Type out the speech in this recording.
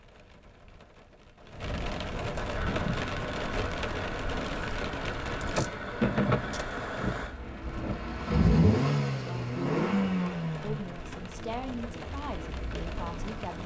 Audiences staring in surprise at the beer party gathered